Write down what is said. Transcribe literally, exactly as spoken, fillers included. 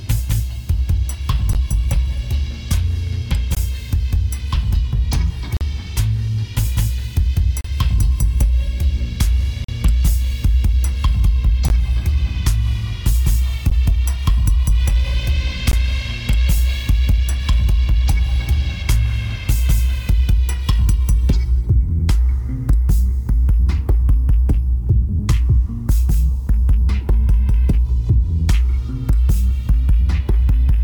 (no speech)